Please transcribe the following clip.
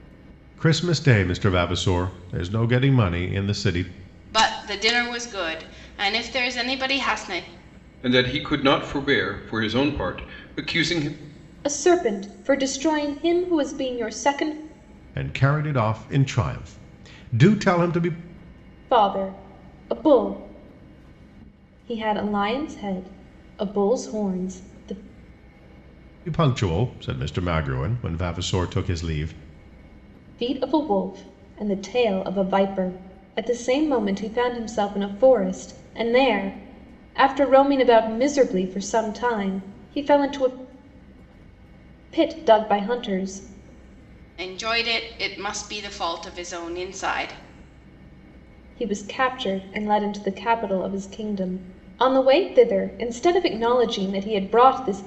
Christmas Day, Mr. Vavasor. There's no getting money in the city. But the dinner was good, and if there is anybody hasna. And that he could not forbear, for his own part, accusing him a serpent for destroying him who has been your second, and carried it off in triumph. Do tell him to be father, a bull. He had a lion's head, a bull's horns. Be punctual, said Mr. Magruin, when Vavasor took his leave. Feet of a wolf, and the tail of a viper. At the same moment he found himself in a forest, and there, after roaming about miserably for some time, he fell into a pit dug by hunters. Enjoyed it, it must be the fault of his own inside. He was captured and led into the capital of his kingdom. On the way thither, instead of acknowledging that he had brought this